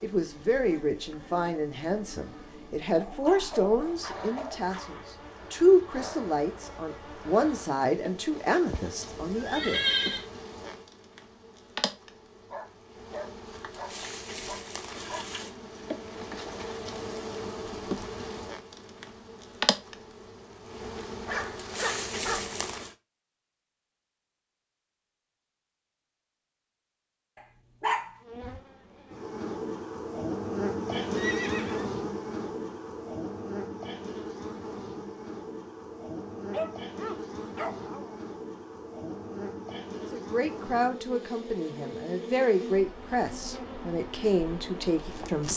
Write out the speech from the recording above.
It was very rich and fine and handsome. It had 4 stones in the tassels, 2 chrysolites on one side and 2 amethysts on the other. Great crowd to accompany him, and a very great press when it came to taking from